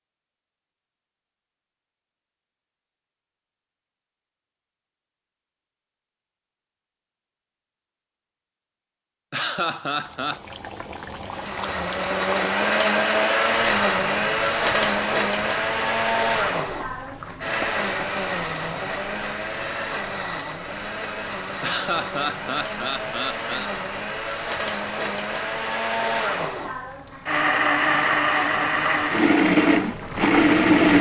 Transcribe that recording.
(no speech)